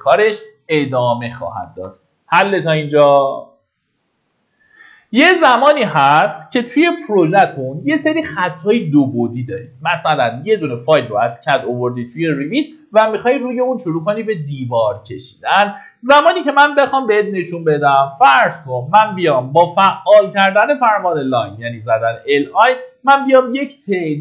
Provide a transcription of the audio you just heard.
کارش ادامه خواهد داد. حل تا اینجا؟ یه زمانی هست که توی پروژهتون یه سری خطای دو بعدی دارید. مثلا یه دونه فایل رو از کد آوردی توی ریویت و میخوای روی اون شروع کنی به دیوار کشیدن. زمانی که من بخوام بهت نشون بدم، فرض کن من بیام با فعال کردن فرمان لاین، یعنی زدن li، من بیام یک